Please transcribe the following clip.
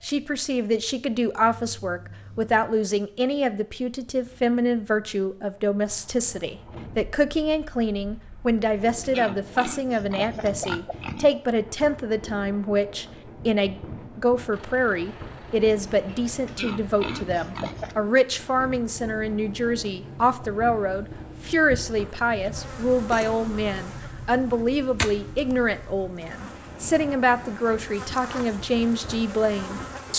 She perceived that she could do office work without losing any of the putative feminine virtue of domesticity, that cooking and cleaning, when divested of the fussing of an Aunt Bessie, take but 1/10 of the time which, in a Gopher Prairie, it is but decent to devote to them. A rich farming center in New Jersey, off the railroad, furiously pious, ruled by old men, unbelievably ignorant old men, sitting about the grocery talking of James G. Blaine,